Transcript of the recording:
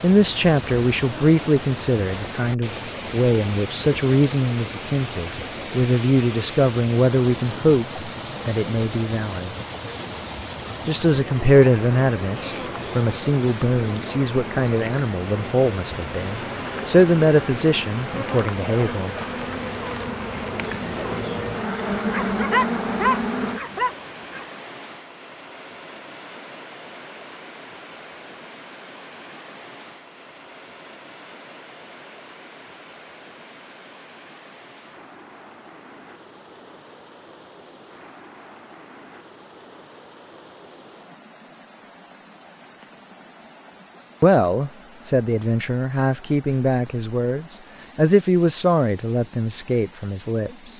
In this chapter we shall briefly consider the kind of way in which such reasoning is attempted, with a view to discovering whether we can hope that it may be valid. Just as a comparative anatomist, from a single bone, sees what kind of animal the whole must have been, so the metaphysician, according to Hegel, "Well," said the adventurer, half keeping back his words, as if he was sorry to let them escape from his lips,